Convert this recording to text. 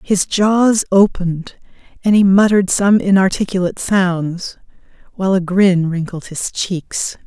His jaws opened, and he muttered some inarticulate sounds, while a grin wrinkled his cheeks.